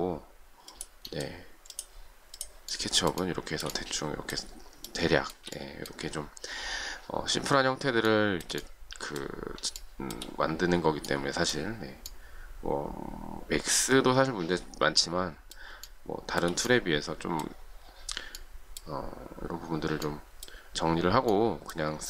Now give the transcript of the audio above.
거고, 네, 스케치업은 이렇게 해서 대충 이렇게 대략 이렇게 좀 심플한 형태들을 이제 만드는 거기 때문에 사실 맥스도 사실 문제 많지만 다른 툴에 비해서 좀 이런 부분들을 좀 정리를 하고 그냥